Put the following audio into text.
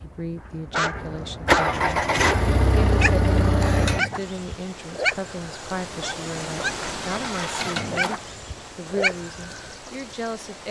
read the ejaculation section. David said he stood in the entrance, puffing his pipe as she read out. Not in my sleep, lady. The real reason. You're jealous of